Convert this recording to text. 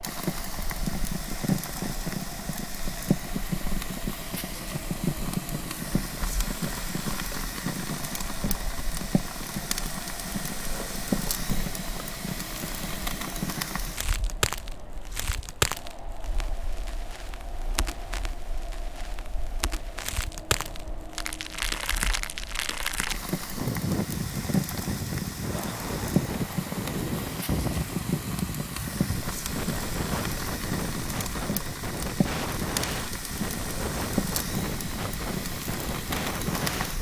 (no speech)